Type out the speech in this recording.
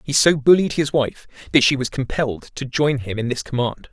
He so bullied his wife that she was compelled to join him in this command.